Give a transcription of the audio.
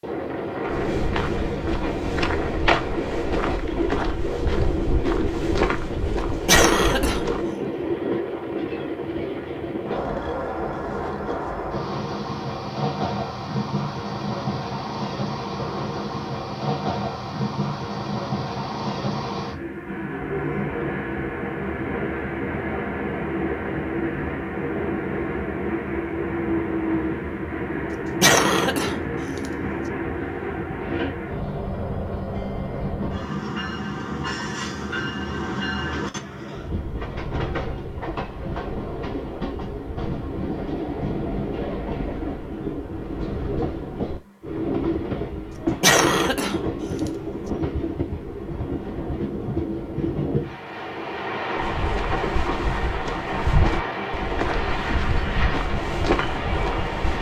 (no speech)